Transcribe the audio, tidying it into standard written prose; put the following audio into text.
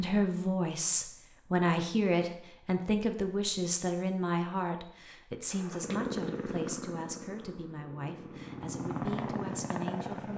her voice, when I hear it and think of the wishes that are in my heart, it seems as much out of place to ask her to be my wife as it would be to ask an angel from